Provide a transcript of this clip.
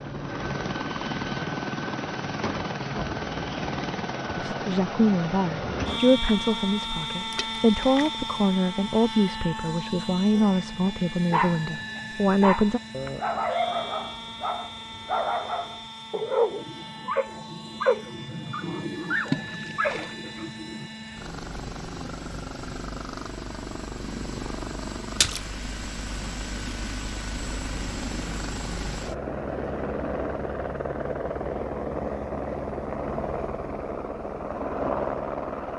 Jacqueline went by, drew a pencil from his pocket, then tore off the corner of an old newspaper which was lying on a small table near the window. One opens up.